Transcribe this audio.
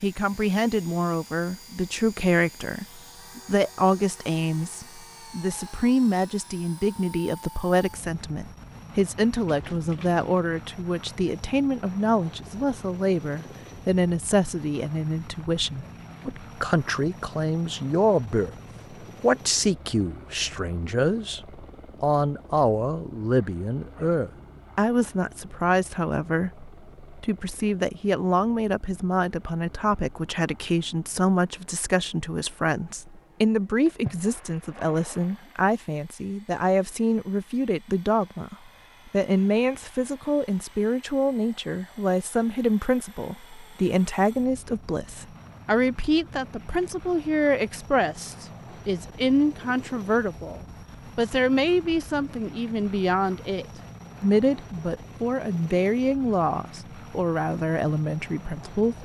He comprehended, moreover, the true character, the august aims, the supreme majesty and dignity of the poetic sentiment. His intellect was of that order to which the attainment of knowledge is less a labor than a necessity and an intuition. What country claims your birth? What seek you, strangers, on our Libyan earth? I was not surprised, however, to perceive that he had long made up his mind upon a topic which had occasioned so much of discussion to his friends. In the brief existence of Ellison, I fancy that I have seen refuted the dogma that in man's physical and spiritual nature lies some hidden principle, the antagonist of bliss. I repeat that the principle here expressed is incontrovertible, but there may be something even beyond it. Admitted but for unvarying laws, or rather elementary principles,